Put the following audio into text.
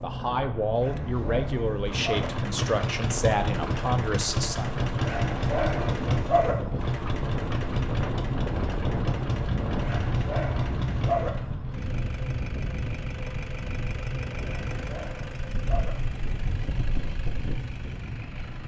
The high-walled, irregularly shaped construction sat in a ponderous silence.